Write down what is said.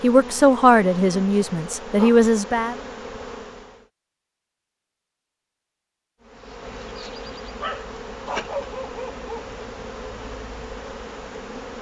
He worked so hard at his amusements that he was as bad.